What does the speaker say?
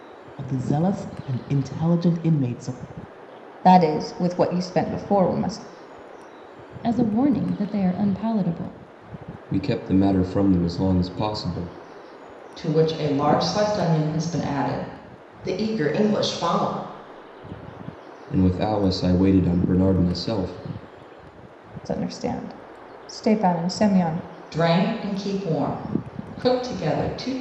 but the zealous and intelligent inmates of... That is, with what you spent before, we must... As a warning that they are unpalatable. We kept the matter from them as long as possible. To which a large sliced onion has been added. The eager English follow. And with Alice, I waited on Bernard myself. Let's understand. Stepan and Semyon. Drain and keep warm. Cook together 2